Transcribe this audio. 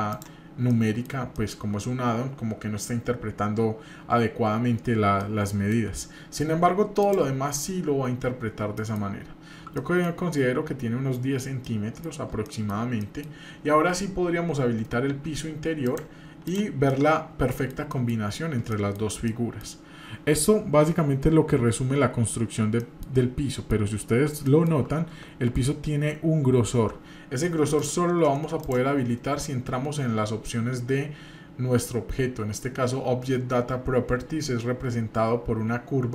numérica, pues como es un add-on, como que no está interpretando adecuadamente las medidas. Sin embargo, todo lo demás sí lo va a interpretar de esa manera. Yo considero que tiene unos 10 centímetros aproximadamente, y ahora sí podríamos habilitar el piso interior y ver la perfecta combinación entre las dos figuras. Esto básicamente es lo que resume la construcción del piso, pero si ustedes lo notan, el piso tiene un grosor. Ese grosor solo lo vamos a poder habilitar si entramos en las opciones de nuestro objeto. En este caso, Object Data Properties es representado por una curva